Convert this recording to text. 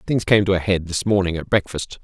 Things came to a head this morning at breakfast.